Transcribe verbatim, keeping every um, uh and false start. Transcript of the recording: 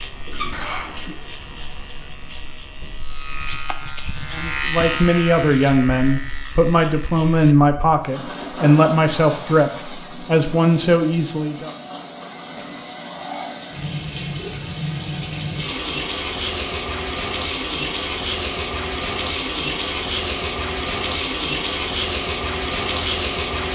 Like many other young men, put my diploma in my pocket and let myself drift, as one so easily does.